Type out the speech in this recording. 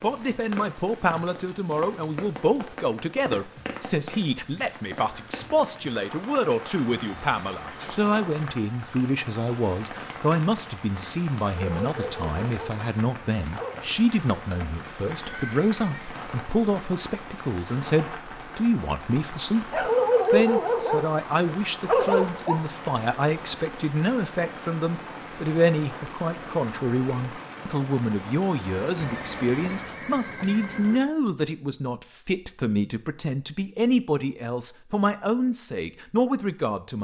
but defend my poor Pamela till tomorrow, and we will both go together. Says he, let me but expostulate a word or two with you, Pamela. So I went in, foolish as I was, though I must have been seen by him another time if I had not then. She did not know me at first, but rose up and pulled off her spectacles and said, do you want me, forsooth? Then, said I wish the clothes in the fire. I expected no effect from them, but if any, a quite contrary one. A woman of your years and experience must needs know that it was not fit for me to pretend to be anybody else for my own sake, nor with regard to